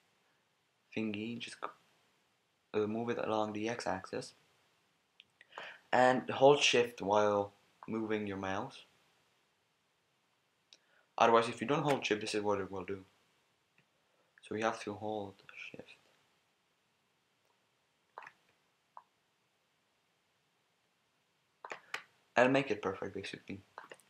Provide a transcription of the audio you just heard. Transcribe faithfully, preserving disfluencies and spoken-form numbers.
thingy, just uh, move it along the x-axis, and hold shift while moving your mouse. Otherwise, if you don't hold shift, this is what it will do. So we have to hold shift. And make it perfect, basically.